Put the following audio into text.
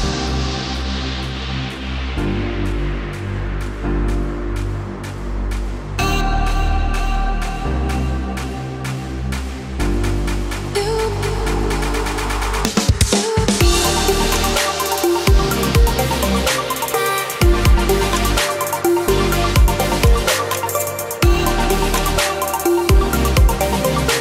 (no speech)